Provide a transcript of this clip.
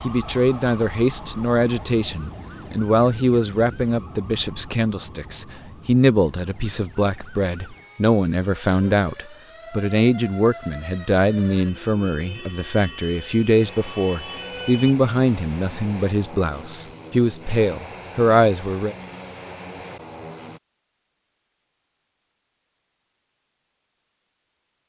He betrayed neither haste nor agitation, and while he was wrapping up the bishop's candlesticks, he nibbled at a piece of black bread. No one ever found out, but an aged workman had died in the infirmary of the factory a few days before, leaving behind him nothing but his blouse. She was pale, her eyes were red.